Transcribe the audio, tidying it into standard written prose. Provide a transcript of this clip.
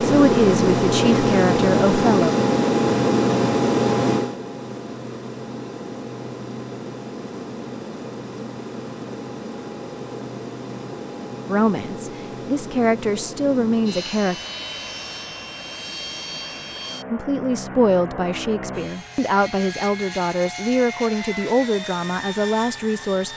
So it is with the chief character Othello. Romance. This character still remains a character, completely spoiled by Shakespeare, and out by his elder daughters Lear according to the older drama as a last resource